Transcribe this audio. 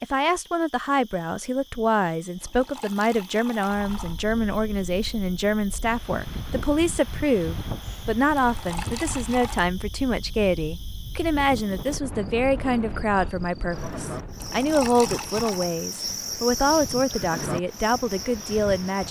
If I asked one of the highbrows, he looked wise and spoke of the might of German arms and German organization and German staff work. The police approve, but not often, for this is no time for too much gaiety. You can imagine that this was the very kind of crowd for my purpose. I knew of old its little ways, but with all its orthodoxy, it dabbled a good deal in magic.